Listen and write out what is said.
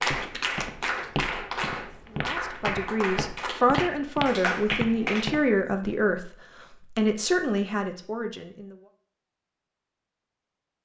Lost by degrees farther and farther within the interior of the earth, and it certainly had its origin in the